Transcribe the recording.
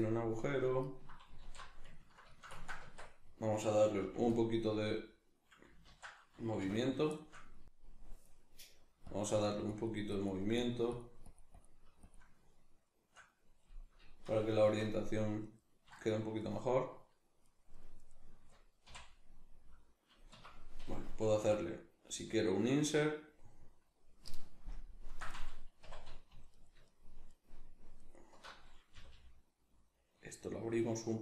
un agujero. Vamos a darle un poquito de movimiento. Vamos a darle un poquito de movimiento para que la orientación quede un poquito mejor. Bueno, puedo hacerle, si quiero, un insert. Esto lo abrimos un